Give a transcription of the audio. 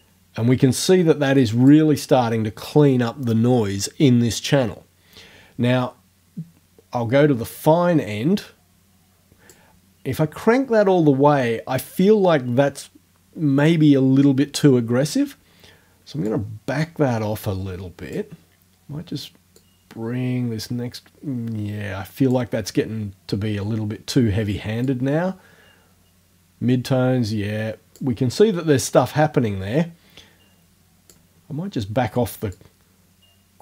And we can see that that is really starting to clean up the noise in this channel. Now, I'll go to the fine end. If I crank that all the way, I feel like that's maybe a little bit too aggressive. So I'm going to back that off a little bit. Might just bring this next, yeah, I feel like that's getting to be a little bit too heavy-handed now. Midtones, yeah, we can see that there's stuff happening there. I might just back off the